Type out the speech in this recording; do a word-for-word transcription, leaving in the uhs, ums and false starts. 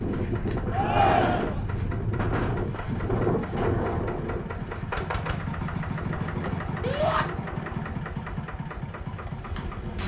(no speech)